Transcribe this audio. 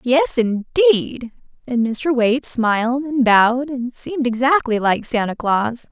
"Yes, indeed." And Mr. Waite smiled and bowed and seemed exactly like Santa Claus.